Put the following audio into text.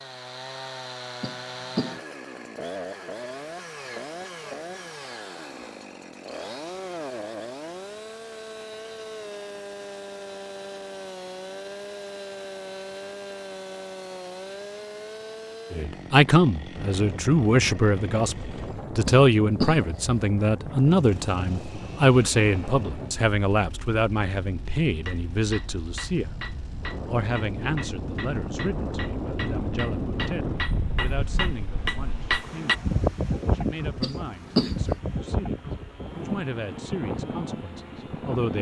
I come, as a true worshipper of the gospel, to tell you in private something that another time I would say in public, having elapsed without my having paid any visit to Lucia, or having answered the letters written to me by the Damigella Montero, without sending her the money she made up her mind to take certain proceedings, which might have had serious consequences, although they